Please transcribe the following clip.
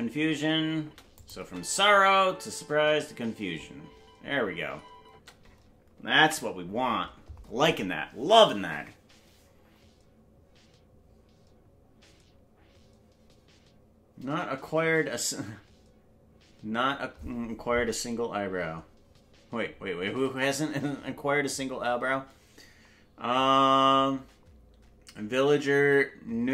Confusion. So from sorrow to surprise to confusion. There we go. That's what we want. Liking that. Loving that. Not acquired a single eyebrow. Wait. Who hasn't acquired a single eyebrow? Villager.